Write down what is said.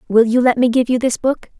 Will you let me give you this book?